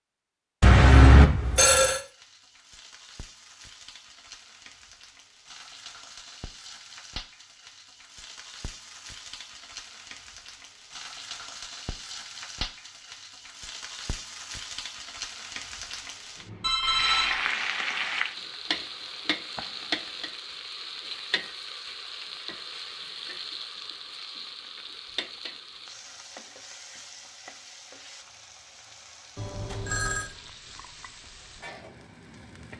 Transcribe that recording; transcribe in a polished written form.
(no speech)